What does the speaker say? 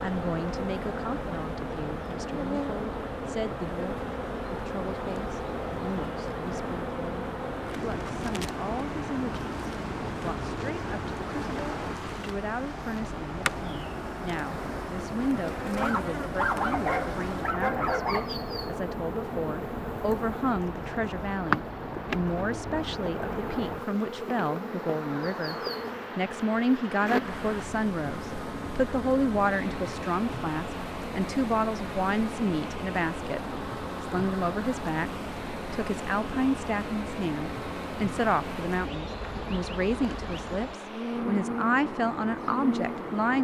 I'm going to make a confidant of you, Mr. Wingfold, said the dwarf with troubled face, almost whispered for Gluck summoned all his energies, walked straight up to the crucible, drew it out of the furnace, and lit it. Now, this window commanded a direct view of the range of mountains which, as I told before, overhung the Treasure Valley, and more especially of the peak from which fell the Golden River. Next morning he got up before the sun rose, put the holy water into a strong flask, and 2 bottles of wine and some meat in a basket, slung them over his back, took his alpine staff in his hand, and set off for the mountains, and was raising it to his lips when his eye fell on an object lying